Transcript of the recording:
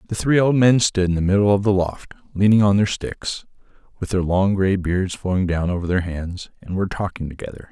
The 3 old men stood in the middle of the loft, leaning on their sticks, with their long gray beards flowing down over their hands, and were talking together.